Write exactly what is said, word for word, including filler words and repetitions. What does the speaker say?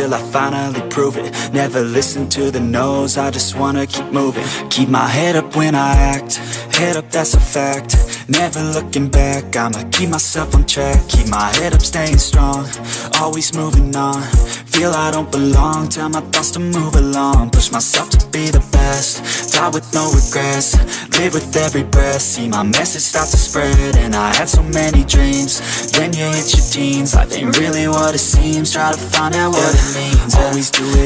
till I finally prove it. Never listen to the no's, I just wanna keep moving. Keep my head up when I act, head up, that's a fact. Never looking back, I'ma keep myself on track. Keep my head up, staying strong, always moving on. Feel I don't belong, tell my thoughts to move along. Push myself to be the best, die with no regrets. Live with every breath, see my message start to spread. And I had so many dreams, then you hit your teens. Life ain't really what it seems, try to find out what it means. Always do it